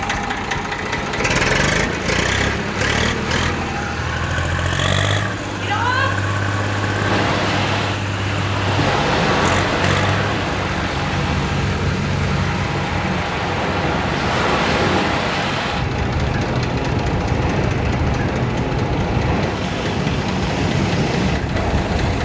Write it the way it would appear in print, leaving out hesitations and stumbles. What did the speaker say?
(no speech)